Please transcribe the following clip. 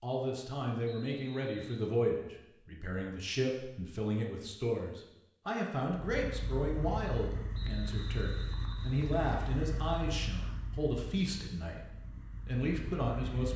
All this time they were making ready for the voyage, repairing the ship and filling it with stores. "I have found grapes growing wild," answered Turk, and he laughed and his eyes shone. Hold a feast at night. And Leif put on his most